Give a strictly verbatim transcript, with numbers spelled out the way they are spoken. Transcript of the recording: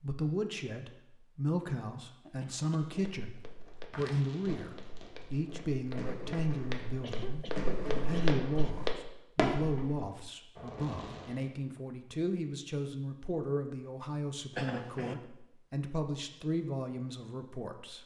But the woodshed, milk house, and summer kitchen were in the rear, each being a rectangular building from heavy logs with low lofts above. In eighteen forty-two, he was chosen reporter of the Ohio Supreme Court and published three volumes of reports.